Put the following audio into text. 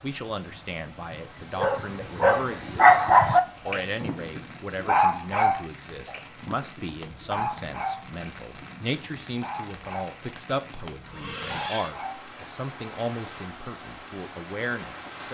we shall understand by it the doctrine that whatever exists, or at any rate whatever can be known to exist, must be in some sense mental. Nature seems to look on all fixed-up poetry and art as something almost impertinent, for awareness itself